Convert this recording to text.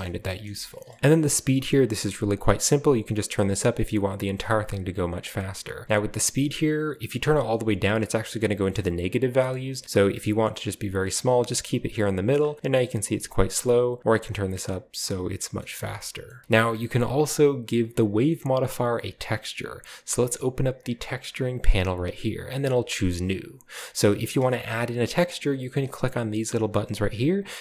find it that useful. And then the speed here, this is really quite simple. You can just turn this up if you want the entire thing to go much faster. Now with the speed here, if you turn it all the way down, it's actually going to go into the negative values. So if you want to just be very small, just keep it here in the middle. And now you can see it's quite slow, or I can turn this up so it's much faster. Now you can also give the wave modifier a texture. So let's open up the texturing panel right here, and then I'll choose new. So if you want to add in a texture, you can click on these little buttons right here,